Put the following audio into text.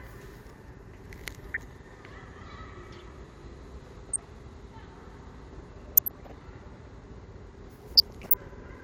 (no speech)